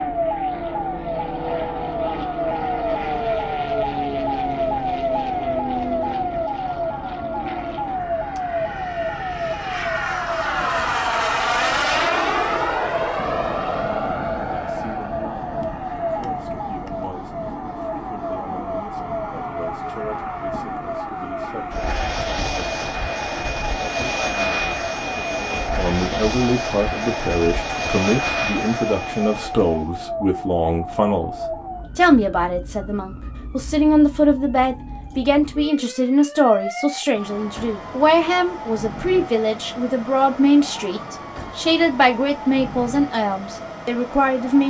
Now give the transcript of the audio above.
On the elderly part of the parish to permit the introduction of stoves with long funnels. "Tell me about it," said the monk, who, sitting on the foot of the bed, began to be interested in a story so strangely introduced. Wareham was a pretty village with a broad main street, shaded by great maples and elms. They required of me